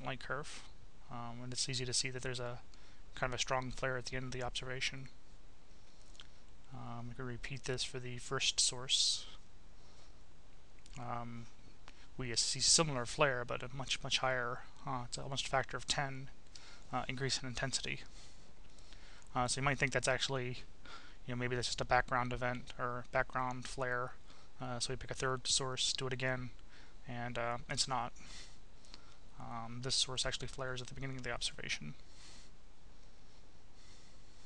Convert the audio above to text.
light curve, and it's easy to see that there's a kind of a strong flare at the end of the observation. We can repeat this for the first source. We see similar flare, but a much higher. It's almost a factor of 10 increase in intensity. So you might think that's actually, maybe that's just a background event or background flare. So we pick a third source, do it again, and it's not. This source actually flares at the beginning of the observation.